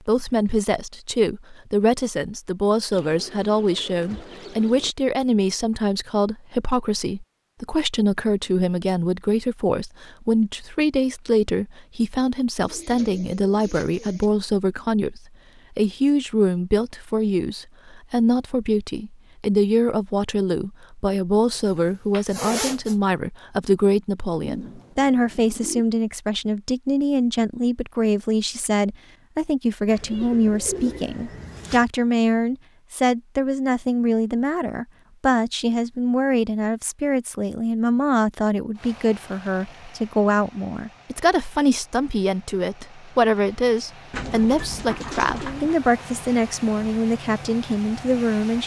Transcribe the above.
Both men possessed, too, the reticence the Bolsovers had always shown, and which their enemies sometimes called hypocrisy. The question occurred to him again with greater force when 3 days later he found himself standing in the library at Bolsover-Konyuth, a huge room built for use, and not for beauty, in the year of Waterloo, by a Bolsover who was an ardent admirer of the great Napoleon. Then her face assumed an expression of dignity, and gently but gravely she said, "I think you forget to whom you are speaking." Dr. Mayerne said there was nothing really the matter, but she has been worried and out of spirits lately, and Mamma thought it would be good for her to go out more. "It's got a funny stumpy end to it, whatever it is, and nips like a crab." In the breakfast the next morning, when the captain came into the room and